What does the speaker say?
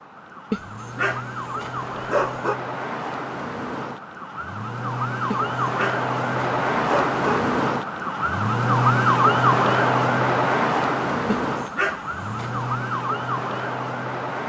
(no speech)